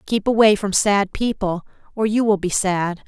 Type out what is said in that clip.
Keep away from sad people, or you will be sad.